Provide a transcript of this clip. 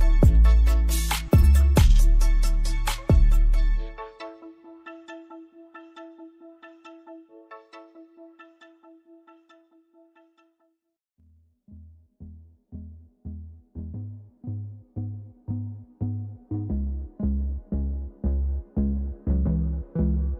(no speech)